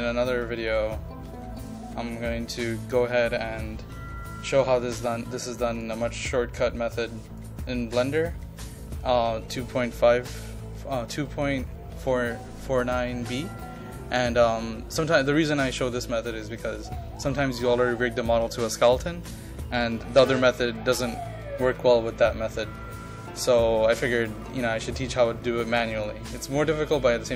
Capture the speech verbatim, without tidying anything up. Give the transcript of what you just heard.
In another video, I'm going to go ahead and show how this is done. This is done in a much shortcut method in Blender, uh, two point five, uh, two point four four nine B. And um, sometimes the reason I show this method is because sometimes you already rig the model to a skeleton, and the other method doesn't work well with that method. So I figured, you know, I should teach how to do it manually. It's more difficult, but at the same